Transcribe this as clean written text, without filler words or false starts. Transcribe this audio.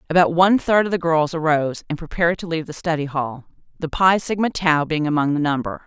About 1/3 of the girls arose and prepared to leave the study hall, the Pi Sigma Tau being among the number.